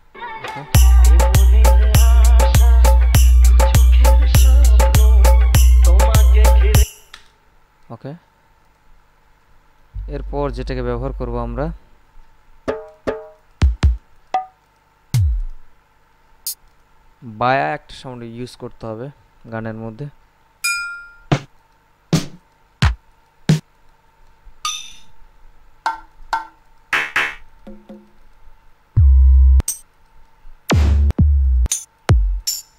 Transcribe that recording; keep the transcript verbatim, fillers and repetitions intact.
ওকে, এরপর যেটাকে ব্যবহার করব আমরা বায়া একটা সাউন্ড ইউজ করতে হবে গানের মধ্যে।